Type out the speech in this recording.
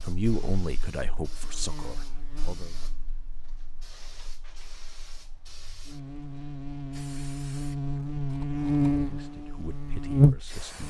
From you only could I hope for succor, although... who would pity or assist me.